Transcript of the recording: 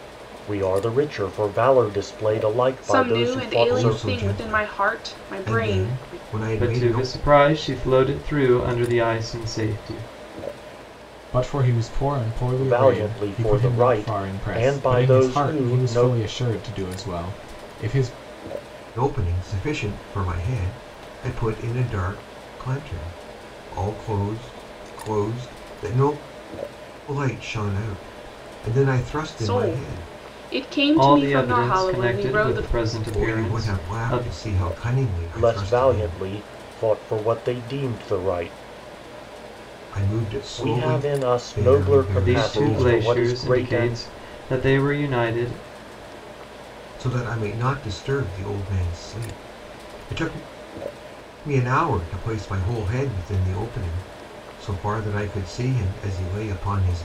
We are the richer for valor displayed alike by those who fought. Some new and alien thing within my heart, my brain. But to his surprise, she floated through under the ice in safety. But for he was poor and poorly valiantly for the right, and by those who he was fully assured to do as well. If his opening sufficient for my head, I put in a dark lantern, all closed, that no light shone out, and then I thrust in my head. It came to me from Valhalla when we rode the present appearance. You would have laughed to see how cunningly I less valiantly fought for what they deemed the right. I moved it slowly. We have in us nobler capacities for what is great, indicates that they were united, so that I may not disturb the old man's sleep. It took me an hour to place my whole head within the opening, so far that I could see him as he lay upon his